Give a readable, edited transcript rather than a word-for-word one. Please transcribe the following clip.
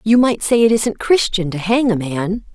You might say it isn't Christian to hang a man.